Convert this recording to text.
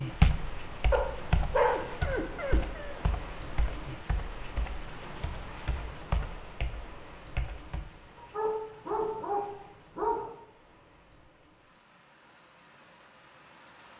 (no speech)